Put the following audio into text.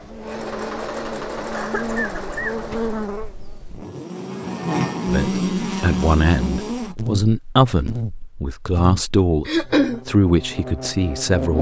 At one end was an oven with glass doors through which he could see several